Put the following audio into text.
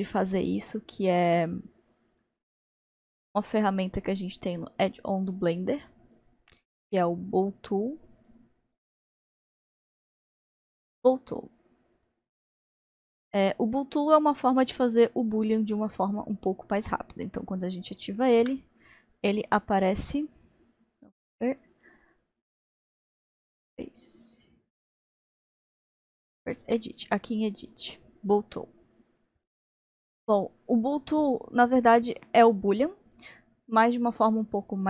de fazer isso, que é uma ferramenta que a gente tem no add-on do Blender, que é o Bow Tool. O Bow Tool é uma forma de fazer o Boolean de uma forma um pouco mais rápida. Então, quando a gente ativa ele, ele aparece... Edit, aqui em Edit, Bow Tool. Bom, o Bow Tool, na verdade, é o Boolean, mas de uma forma um pouco mais